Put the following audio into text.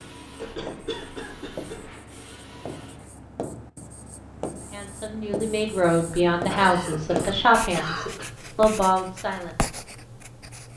Handsome, newly made road beyond the houses of the shop hands. Low bowed silence.